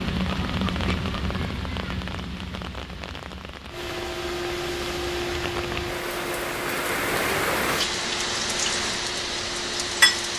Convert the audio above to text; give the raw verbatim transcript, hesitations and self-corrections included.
(no speech)